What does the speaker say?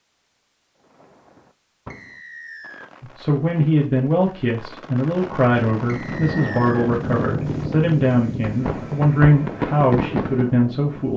So when he had been well kissed, and a little cried over, Mrs. Bardell recovered, set him down again, wondering how she could have been so foolish.